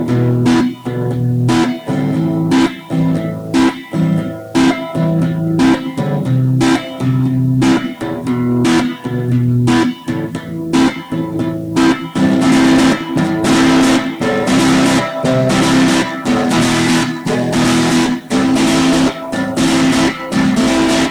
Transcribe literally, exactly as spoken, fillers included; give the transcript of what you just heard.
(no speech)